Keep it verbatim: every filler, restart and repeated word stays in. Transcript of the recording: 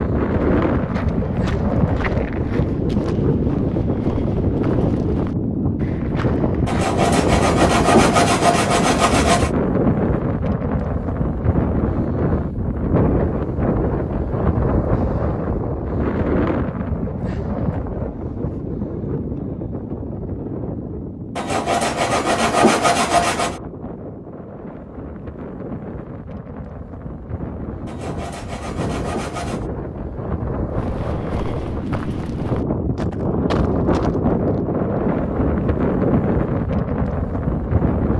(no speech)